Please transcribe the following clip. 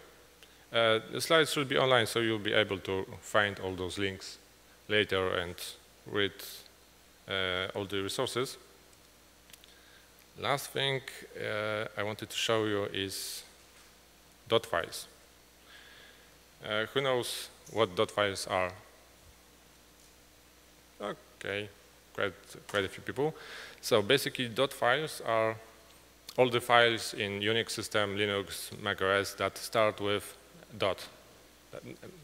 The slides should be online, so you'll be able to find all those links later and read all the resources. Last thing I wanted to show you is dot files. Who knows what dot files are? Okay, quite a few people. So basically, dot files are all the files in Unix system, Linux, macOS that start with dot.